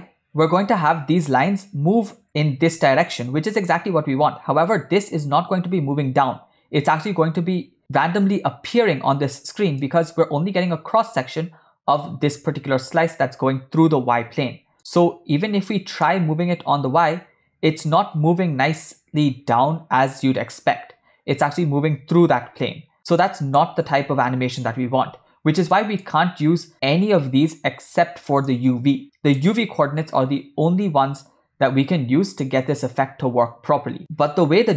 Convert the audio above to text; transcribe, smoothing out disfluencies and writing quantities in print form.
we're going to have these lines move in this direction, which is exactly what we want. However, this is not going to be moving down. It's actually going to be randomly appearing on this screen because we're only getting a cross section of this particular slice that's going through the Y plane. So even if we try moving it on the Y, it's not moving nicely down as you'd expect. It's actually moving through that plane. So that's not the type of animation that we want, which is why we can't use any of these except for the UV. The UV coordinates are the only ones that we can use to get this effect to work properly. But the way the